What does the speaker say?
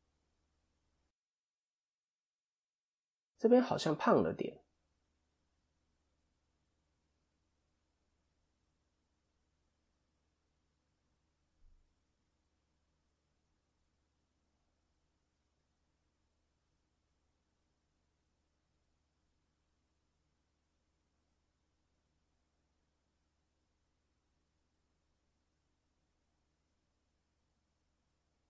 这边好像胖了点。